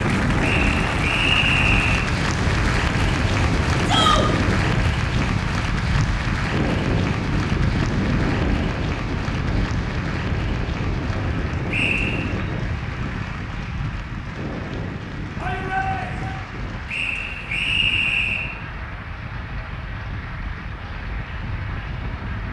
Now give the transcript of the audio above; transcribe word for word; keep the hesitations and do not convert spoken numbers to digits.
(no speech)